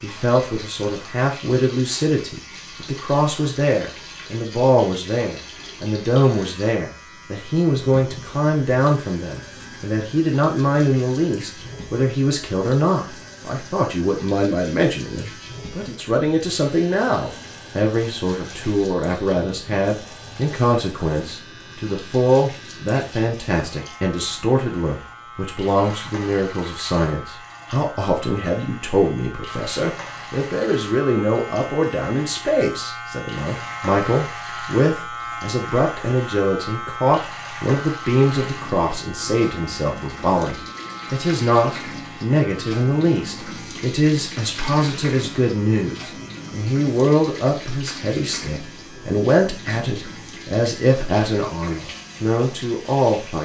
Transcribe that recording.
He felt with a sort of half-witted lucidity that the cross was there, and the ball was there, and the dome was there, that he was going to climb down from them, and that he did not mind in the least whether he was killed or not. "I thought you wouldn't mind my mentioning it, but it's running into something now." Every sort of tool or apparatus had, in consequence, to the full that fantastic and distorted look which belongs to the miracles of science. "How often have you told me, Professor, that there is really no up or down in space?" said the monk. Michael, with as abrupt an agility, caught one of the beams of the cross and saved himself with falling. "It is not negative in the least. It is as positive as good news." And he whirled up his heavy stick and went at it as if at an army known to all